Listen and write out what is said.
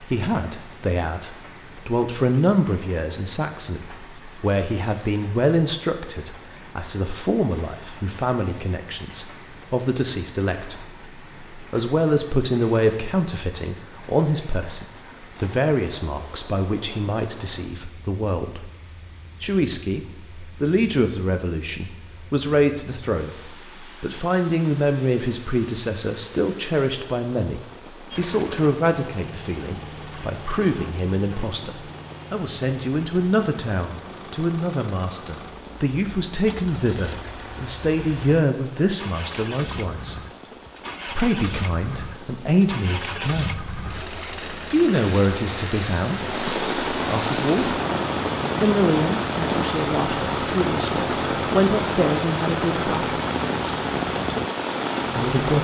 He had, they add, dwelt for a number of years in Saxony, where he had been well instructed as to the former life and family connections of the deceased Elector, as well as put in the way of counterfeiting on his person the various marks by which he might deceive the world. Shuiski, the leader of the revolution, was raised to the throne, but finding the memory of his predecessor still cherished by many, he sought to eradicate the feeling by proving him an impostor. "I will send you into another town, to another master. The youth was taken thither, and stayed a year with this master likewise. Pray be kind, and aid me if you can. Do you know where it is to be found? Archibald?" And Maria, after she had washed off the 2 dishes, went upstairs and had a good cry. "I would have got